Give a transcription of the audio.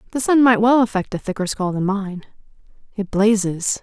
The sun might well affect a thicker skull than mine. It blazes,